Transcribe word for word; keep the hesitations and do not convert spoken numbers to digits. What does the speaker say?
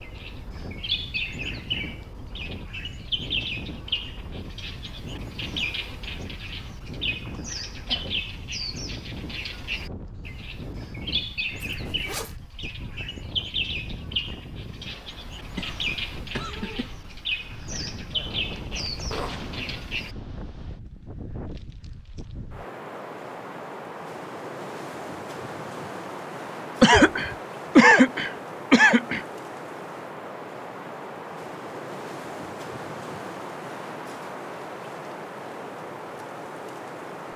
(no speech)